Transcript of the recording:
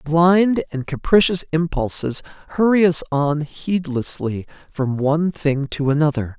Blind and capricious impulses hurry us on heedlessly from one thing to another.